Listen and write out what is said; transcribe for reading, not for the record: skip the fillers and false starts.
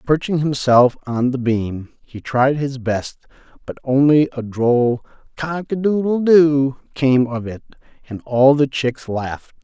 Perching himself on the beam, he tried his best, but only a droll cock-a-doodle-doo came of it, and all the chicks laughed.